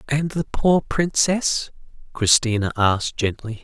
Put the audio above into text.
"And the poor princess?" Christina asked gently.